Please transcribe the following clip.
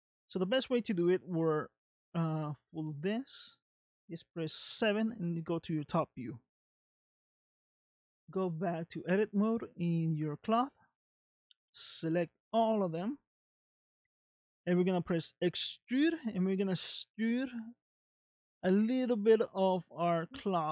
So the best way to do it were for this, just press 7 and go to your top view. Go back to edit mode in your cloth, select all of them, and we're gonna press extrude, and we're gonna extrude a little bit of our cloth